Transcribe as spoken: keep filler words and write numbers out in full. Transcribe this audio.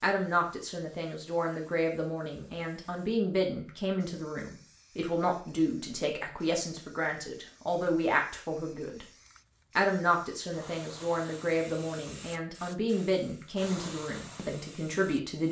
Adam knocked at Sir Nathaniel's door in the grey of the morning, and, on being bidden, came into the room. It will not do to take acquiescence for granted, although we act for her good. Adam knocked at Sir Nathaniel's door in the grey of the morning, and, on being bidden, came into the room, to contribute to the